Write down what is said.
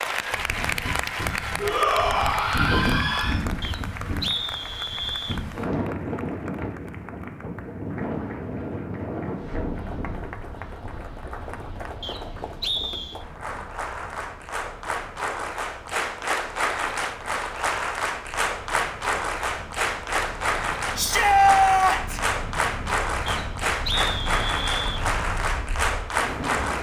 (no speech)